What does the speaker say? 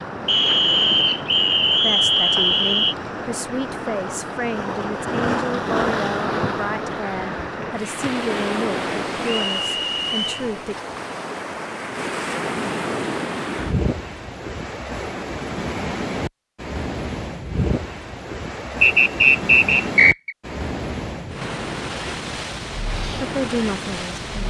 Best that evening, her sweet face, framed in its angel aureole of bright hair, had a singular look of pureness and truth that but they do not always